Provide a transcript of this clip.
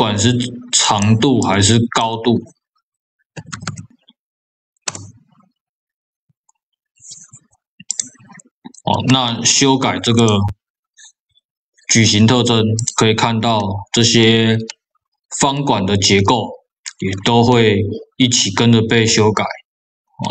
管是长度还是高度，那修改这个矩形特征，可以看到这些方管的结构也都会一起跟着被修改。